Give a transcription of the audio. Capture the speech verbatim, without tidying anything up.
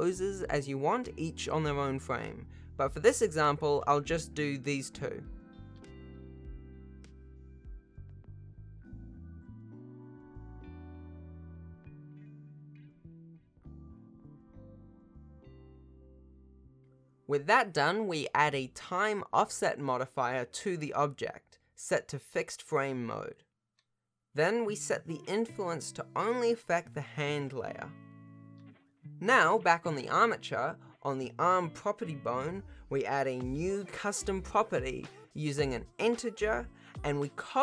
poses as you want, each on their own frame. But for this example, I'll just do these two. With that done, we add a time offset modifier to the object, set to fixed frame mode. Then we set the influence to only affect the hand layer. Now, back on the armature, on the arm property bone, we add a new custom property using an integer, and we copy